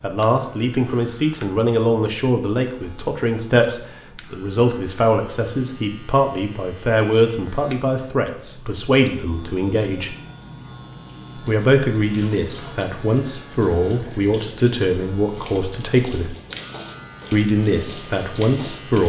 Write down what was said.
At last, leaping from his seat and running along the shore of the lake with tottering steps, the result of his foul excesses, he partly by fair words and partly by threats persuaded them to engage. We are both agreed in this, that once for all we ought to determine what course to take with it. Agreed in this, that once for all